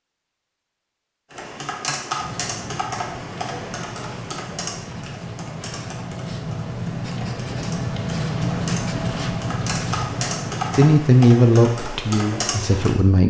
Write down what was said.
Anything ever looked to you as if it would make